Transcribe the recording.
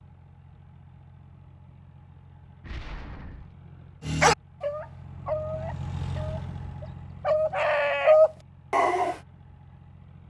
(no speech)